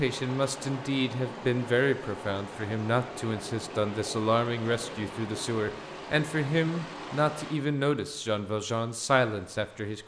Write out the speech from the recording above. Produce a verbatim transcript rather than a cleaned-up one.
Patient must indeed have been very profound for him not to insist on this alarming rescue through the sewer, and for him not to even notice Jean Valjean's silence after his